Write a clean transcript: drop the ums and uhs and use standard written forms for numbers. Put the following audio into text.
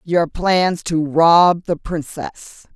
your plans to rob the princess.